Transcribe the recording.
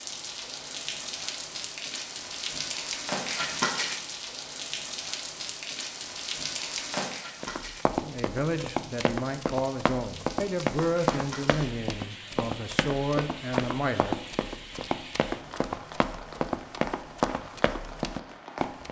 A village that he might call his own. I give birth and dominion of the sword and the mitre.